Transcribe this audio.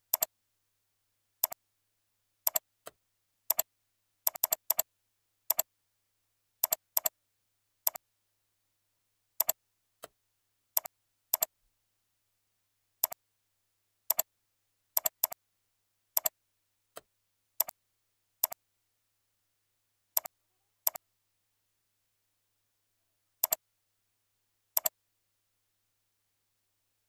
(no speech)